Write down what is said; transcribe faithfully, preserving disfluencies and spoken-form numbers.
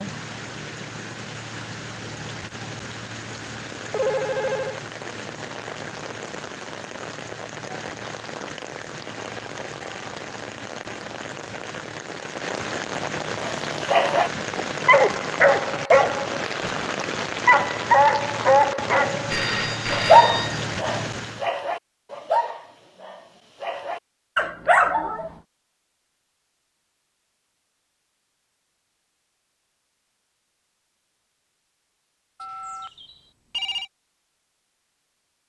(no speech)